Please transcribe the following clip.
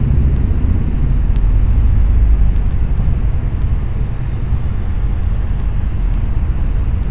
(no speech)